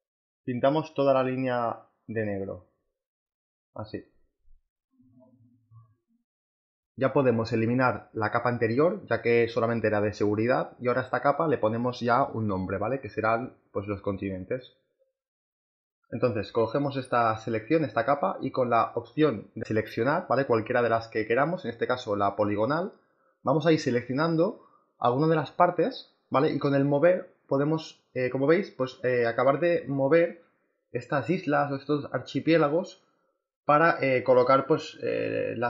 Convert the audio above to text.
pintamos toda la línea de negro. Así. Ya podemos eliminar la capa anterior, ya que solamente era de seguridad, y ahora a esta capa le ponemos ya un nombre, ¿vale? Que serán pues los continentes. Entonces cogemos esta selección, esta capa, y con la opción de seleccionar, ¿vale? Cualquiera de las que queramos, en este caso la poligonal, vamos a ir seleccionando alguna de las partes, ¿vale? Y con el mover podemos, como veis, pues acabar de mover estas islas o estos archipiélagos para colocar pues